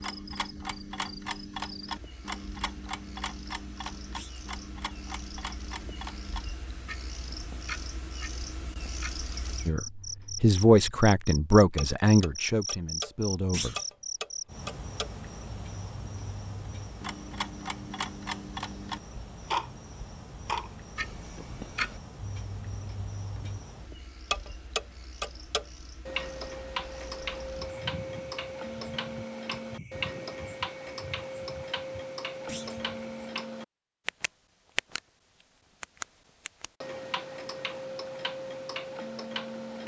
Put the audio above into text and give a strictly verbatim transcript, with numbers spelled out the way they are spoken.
His voice cracked and broke as anger choked him and spilled over.